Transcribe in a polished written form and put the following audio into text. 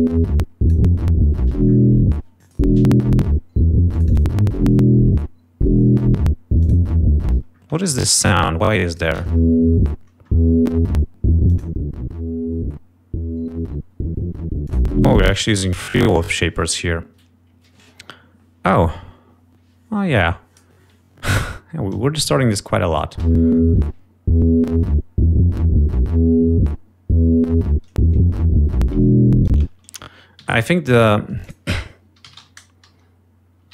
What is this sound? Why is there? Oh, we're actually using FreeWolf shapers here. Oh yeah. We're distorting this quite a lot. I think